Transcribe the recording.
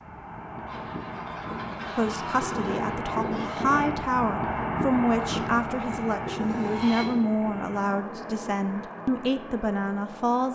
close custody at the top of a high tower, from which, after his election, he was never more allowed to descend. Who ate the banana falls